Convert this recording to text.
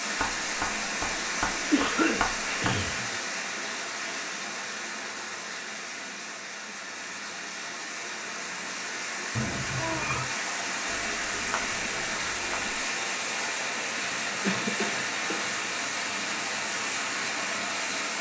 (no speech)